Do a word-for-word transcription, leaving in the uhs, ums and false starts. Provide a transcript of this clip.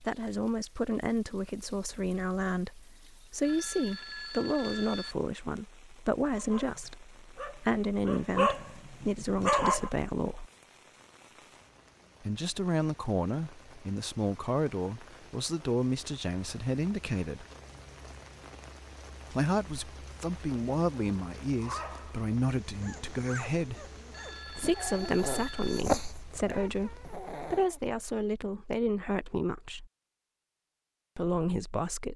that has almost put an end to wicked sorcery in our land. So you see, the law is not a foolish one, but wise and just. And in any event, it is wrong to disobey our law. And just around the corner, in the small corridor, was the door Mister Jameson had indicated. My heart was thumping wildly in my ears, but I nodded to him to go ahead. Six of them sat on me, said Ojo, but as they are so little, they didn't hurt me much. Along his basket,